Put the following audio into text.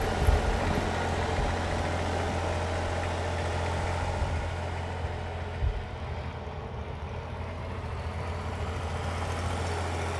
(no speech)